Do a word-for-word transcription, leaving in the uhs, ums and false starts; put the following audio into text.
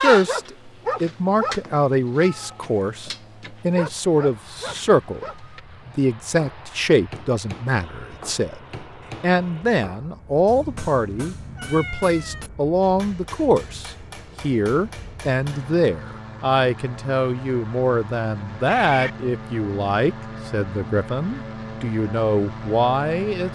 First, it marked out a race course in a sort of circle. The exact shape doesn't matter, it said. And then all the party were placed along the course, here and there. "I can tell you more than that if you like," said the Gryphon. "Do you know why it's